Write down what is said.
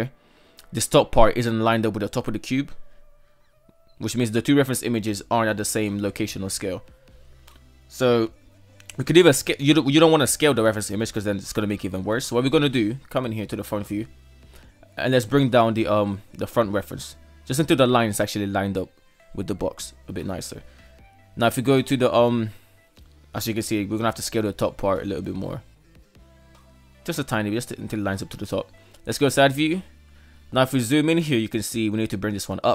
the stop part isn't lined up with the top of the cube, which means the two reference images aren't at the same location or scale. So we could either scale, you don't want to scale the reference image because then it's going to make it even worse. So what we're going to do, come in here to the front view, and let's bring down the front reference, just until the line is actually lined up with the box a bit nicer. Now if you go to the as you can see, we're gonna have to scale the top part a little bit more, just a tiny bit, just until it lines up to the top. Let's go side view. Now if we zoom in here, you can see we need to bring this one up.